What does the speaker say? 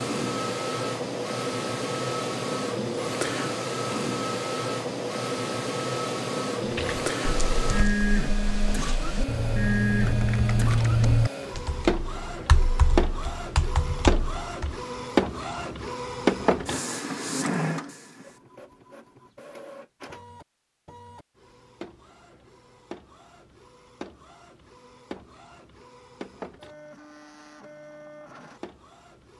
(no speech)